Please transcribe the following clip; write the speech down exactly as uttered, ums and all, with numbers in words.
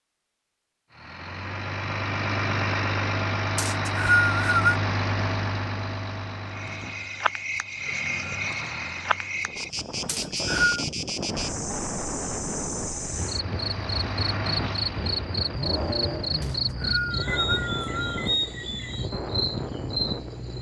(no speech)